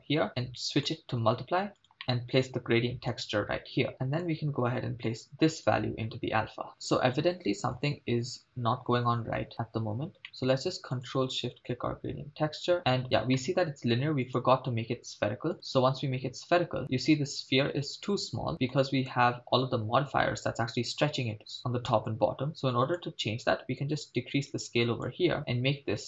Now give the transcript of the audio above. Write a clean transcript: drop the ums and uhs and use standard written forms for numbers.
here and switch it to multiply and place the gradient texture right here. And then we can go ahead and place this value into the alpha. So evidently something is not going on right at the moment. So let's just Control-Shift-Click our gradient texture. And yeah, we see that it's linear. We forgot to make it spherical. So once we make it spherical, you see the sphere is too small because we have all of the modifiers that's actually stretching it on the top and bottom. So in order to change that, we can just decrease the scale over here and make this